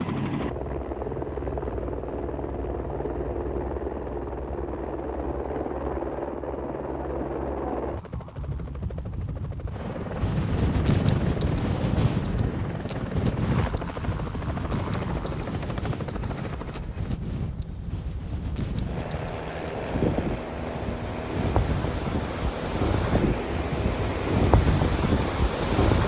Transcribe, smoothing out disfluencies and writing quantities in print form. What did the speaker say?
(no speech)